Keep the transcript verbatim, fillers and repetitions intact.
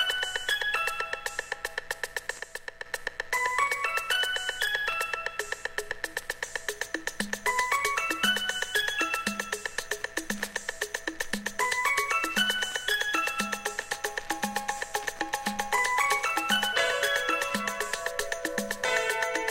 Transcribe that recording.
(no speech)